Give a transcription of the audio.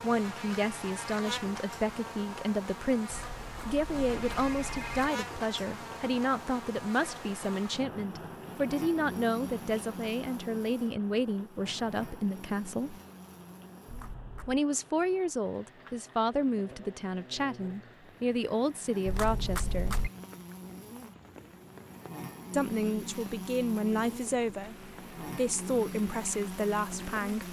One can guess the astonishment of Bécafigue and of the prince. Guerrier would almost have died of pleasure had he not thought that it must be some enchantment, for did he not know that Désirée and her lady-in-waiting were shut up in the castle? When he was 4 years old, his father moved to the town of Chatham, near the old city of Rochester. Something which will begin when life is over. This thought impresses the last pang.